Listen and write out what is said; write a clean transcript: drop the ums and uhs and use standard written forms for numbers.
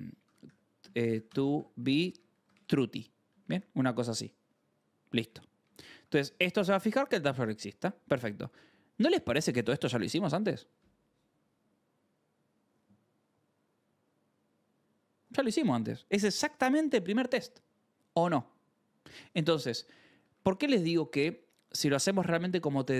to be truty. Bien, una cosa así. Listo. Entonces, esto se va a fijar que el task error exista. Perfecto. ¿No les parece que todo esto ya lo hicimos antes? Ya lo hicimos antes. Es exactamente el primer test. ¿O no? Entonces, ¿por qué les digo que si lo hacemos realmente como te